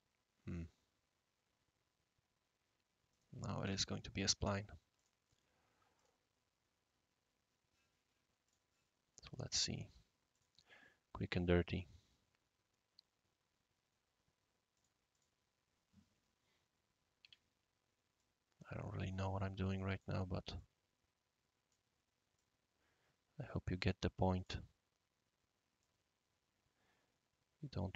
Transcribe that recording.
Now it is going to be a spline. So let's see. Quick and dirty. I don't really know what I'm doing right now, but I hope you get the point. You don't